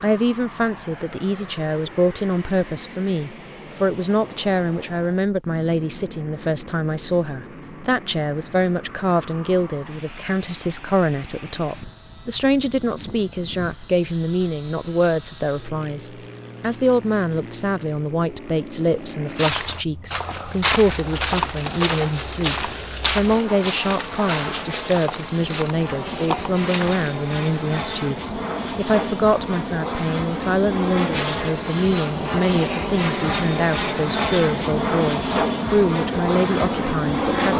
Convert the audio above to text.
I have even fancied that the easy chair was brought in on purpose for me, for it was not the chair in which I remembered my lady sitting the first time I saw her. That chair was very much carved and gilded, with a countess's coronet at the top. The stranger did not speak as Jacques gave him the meaning, not the words of their replies. As the old man looked sadly on the white baked lips and the flushed cheeks, contorted with suffering even in his sleep, Clement gave a sharp cry which disturbed his miserable neighbours, all slumbering around in uneasy attitudes. Yet I forgot my sad pain in silently wondering over the meaning of many of the things we turned out of those curious old drawers, room which my lady occupied that had